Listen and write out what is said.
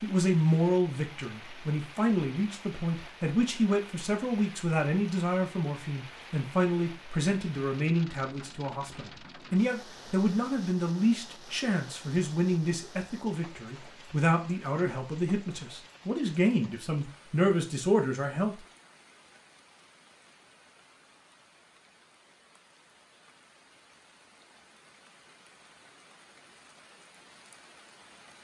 It was a moral victory when he finally reached the point at which he went for several weeks without any desire for morphine, and finally presented the remaining tablets to a hospital. And yet, there would not have been the least chance for his winning this ethical victory without the outer help of the hypnotist. What is gained if some nervous disorders are helped?